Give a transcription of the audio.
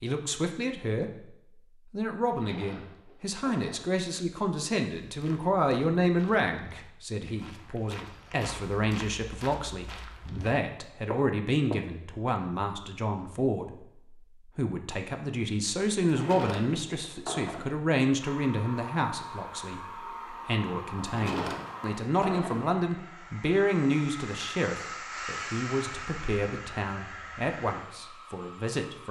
He looked swiftly at her, and then at Robin again. "His Highness graciously condescended to inquire your name and rank," said he, pausing. As for the Rangership of Locksley, that had already been given to one Master John Ford, who would take up the duties so soon as Robin and Mistress Fitzooth could arrange to render him the house at Locksley, and or contain to Nottingham from London, bearing news to the sheriff that he was to prepare the town at once for a visit